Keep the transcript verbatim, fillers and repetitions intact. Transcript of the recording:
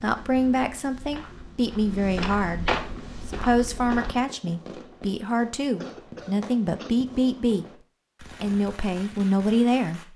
Not bring back something? Beat me very hard. Suppose farmer catch me. Beat hard too. Nothing but beat, beat, beat. And no pay when nobody there.